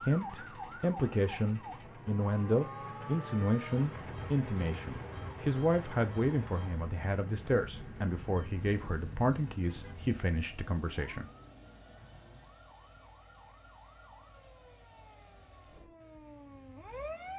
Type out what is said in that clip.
hint, implication, innuendo, insinuation, intimation. His wife had waiting for him at the head of the stairs, and before he gave her the parting kiss, he finished the conversation.